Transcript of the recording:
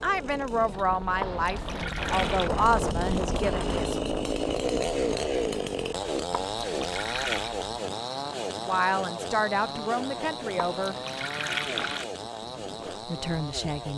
I've been a rover all my life, although Ozma has given me a while and start out to roam the country over. Returned the Shaggy